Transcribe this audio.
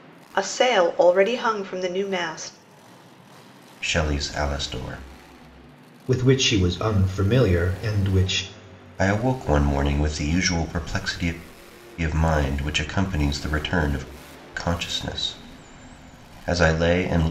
A sail already hung from the new mast. Shelley's Alastor, with which she was unfamiliar, and which... I awoke one morning with the usual perplexity of mind which accompanies the return of consciousness. As I lay and